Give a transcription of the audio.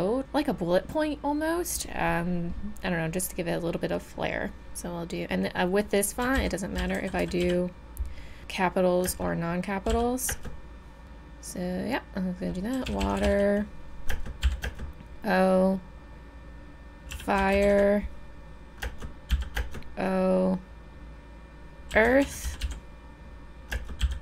like a bullet point almost. I don't know, just to give it a little bit of flair. So I'll do, and with this font, it doesn't matter if I do capitals or non-capitals. So yeah, I'm gonna do that. Water, O, fire, O, earth,